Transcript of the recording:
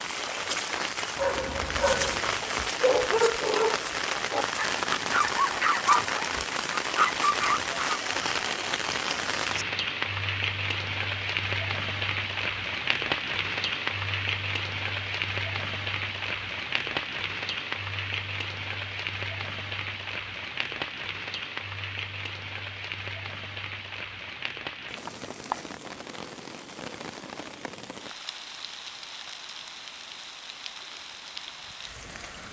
(no speech)